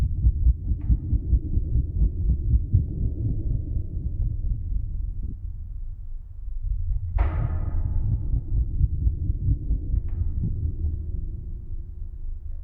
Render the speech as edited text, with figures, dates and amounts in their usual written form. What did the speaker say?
(no speech)